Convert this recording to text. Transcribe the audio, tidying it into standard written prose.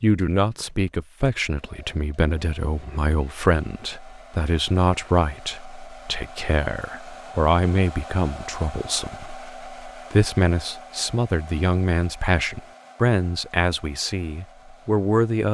You do not speak affectionately to me, Benedetto, my old friend. That is not right. Take care, or I may become troublesome." This menace smothered the young man's passion. Friends, as we see, were worthy of